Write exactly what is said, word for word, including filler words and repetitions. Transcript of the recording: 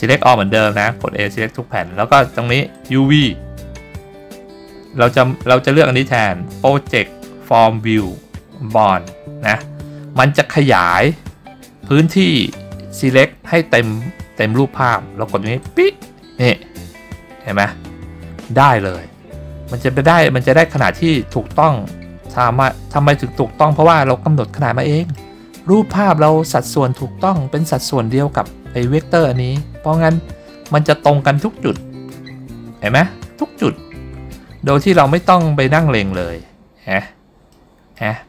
select all เหมือนเดิมนะกด A select ทุกแผ่นแล้วก็ตรงนี้ ยู วี เราจะเราจะเลือกอันนี้แทน project form view bond นะมันจะขยายพื้นที่ select ให้เต็มเต็มรูปภาพเรากดนี้ปิ๊นี่เห็นไหมได้เลยมันจะไปได้มันจะได้ขนาดที่ถูกต้องทำไมทำไมถึงถูกต้องเพราะว่าเรากำหนดขนาดมาเองรูปภาพเราสัดส่วนถูกต้องเป็นสัดส่วนเดียวกับไอ้เวกเตอร์อันนี้เพราะงั้นมันจะตรงกันทุกจุดเห็นไหมทุกจุดโดยที่เราไม่ต้องไปนั่งเล็งเลยฮะฮะ